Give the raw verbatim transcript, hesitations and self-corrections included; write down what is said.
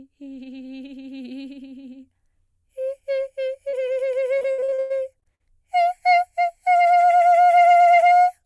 (no speech)